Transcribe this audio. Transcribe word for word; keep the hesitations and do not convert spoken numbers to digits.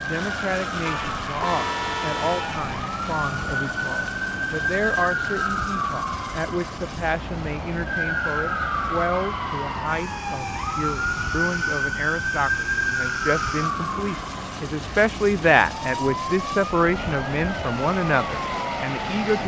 Democratic nations are, at all times, fond of equality. But there are certain epochs at which the passion may entertain for it swells to the height of fury. The ruins of an aristocracy has just been completed. It is especially that at which this separation of men from one another, and the egotism